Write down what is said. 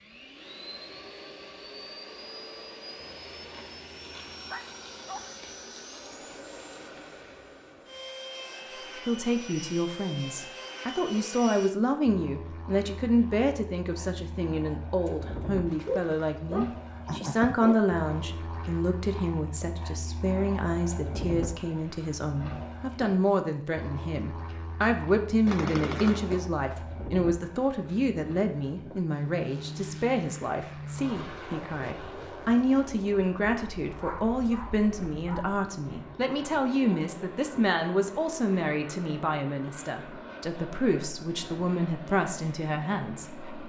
He'll take you to your friends. I thought you saw I was loving you, and that you couldn't bear to think of such a thing in an old, homely fellow like me. She sank on the lounge and looked at him with such despairing eyes that tears came into his own. I've done more than threaten him. I've whipped him within an inch of his life, and it was the thought of you that led me, in my rage, to spare his life. See, he cried, I kneel to you in gratitude for all you've been to me and are to me. Let me tell you, miss, that this man was also married to me by a minister. At the proofs which the woman had thrust into her hands.